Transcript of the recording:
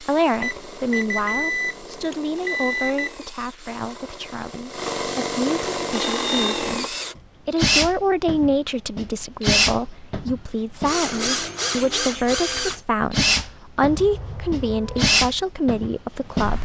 Alaric, the meanwhile, stood leaning over the taffrail with Charlie, as mute as a pigeon beneath him. "It is your ordained nature to be disagreeable. You plead silently," in which the verdict was found. Undie convened a special committee of the club